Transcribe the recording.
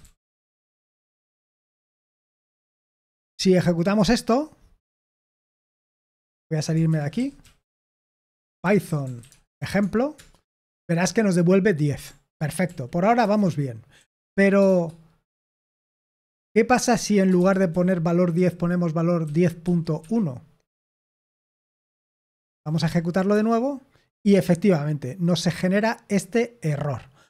Si ejecutamos esto, voy a salirme de aquí, Python, ejemplo, verás que nos devuelve 10. Perfecto, por ahora vamos bien. Pero, ¿qué pasa si en lugar de poner valor 10 ponemos valor 10.1? Vamos a ejecutarlo de nuevo y efectivamente nos se genera este error.